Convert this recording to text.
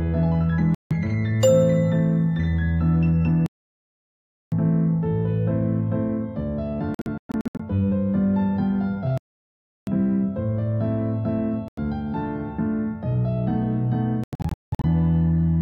(no speech)